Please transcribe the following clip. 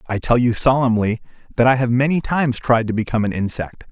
I tell you solemnly that I have many times tried to become an insect,